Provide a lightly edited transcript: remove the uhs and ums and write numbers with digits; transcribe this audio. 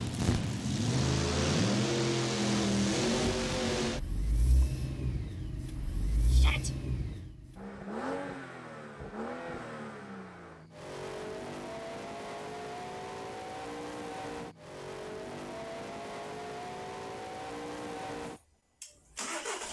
Shit!